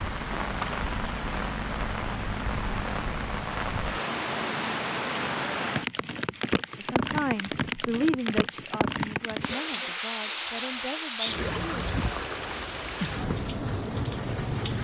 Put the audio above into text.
For some time, believing that she ought to neglect none of the gods but endeavor by her skill to